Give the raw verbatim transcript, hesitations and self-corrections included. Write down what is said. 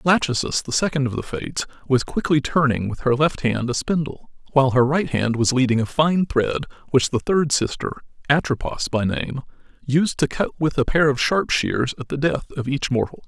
Lachesis, the second of the Fates, was quickly turning with her left hand a spindle, while her right hand was leading a fine thread which the third sister, Atropos by name, used to cut with a pair of sharp shears at the death of each mortal.